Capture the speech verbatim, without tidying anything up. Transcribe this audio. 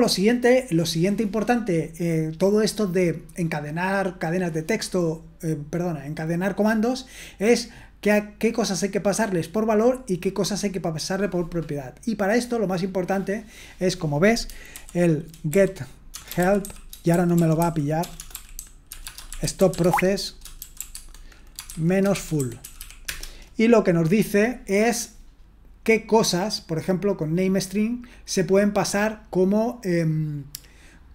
Lo siguiente, lo siguiente importante, eh, todo esto de encadenar cadenas de texto, eh, perdona, encadenar comandos, es qué, qué cosas hay que pasarles por valor y qué cosas hay que pasarle por propiedad. Y para esto lo más importante es, como ves, el get help, y ahora no me lo va a pillar, stop process menos full. Y lo que nos dice es qué cosas, por ejemplo, con NameString se pueden pasar como, eh,